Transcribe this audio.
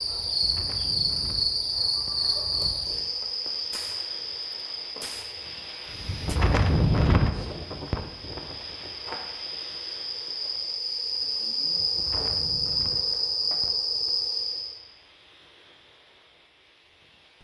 (no speech)